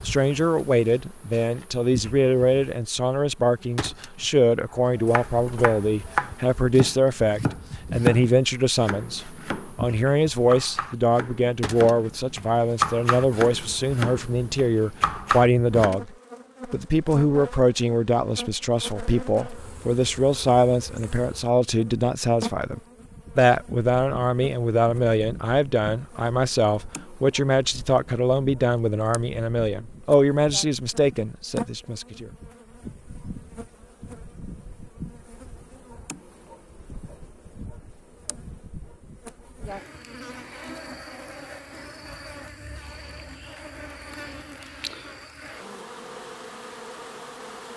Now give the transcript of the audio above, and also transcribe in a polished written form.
The stranger waited then till these reiterated and sonorous barkings should, according to all probability, have produced their effect, and then he ventured a summons. On hearing his voice, the dog began to roar with such violence that another voice was soon heard from the interior, biting the dog. But the people who were approaching were doubtless mistrustful people, for this real silence and apparent solitude did not satisfy them. That, without an army and without a million, I have done, I myself, what your majesty thought could alone be done with an army and a million. Oh, your majesty is mistaken, said this musketeer.